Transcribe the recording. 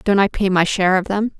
Don't I pay my share of them?